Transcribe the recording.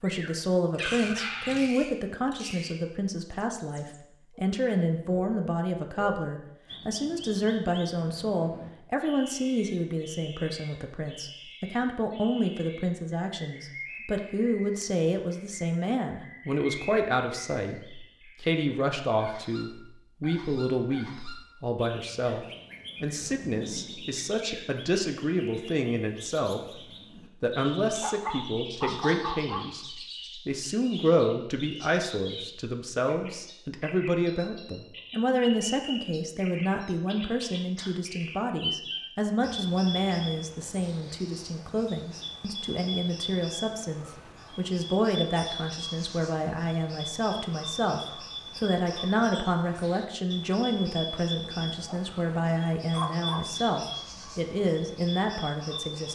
For should the soul of a prince, carrying with it the consciousness of the prince's past life, enter and inform the body of a cobbler, as soon as deserted by his own soul, everyone sees he would be the same person with the prince, accountable only for the prince's actions. But who would say it was the same man? When it was quite out of sight, Katie rushed off to weep a little weep, all by herself. And sickness is such a disagreeable thing in itself, that unless sick people take great pains, they soon grow to be eyesores to themselves and everybody about them. And whether in the second case there would not be one person in two distinct bodies, as much as one man is the same in two distinct clothings, to any immaterial substance, which is void of that consciousness whereby I am myself to myself, so that I cannot upon recollection join with that present consciousness whereby I am now myself. It is in that part of its existence.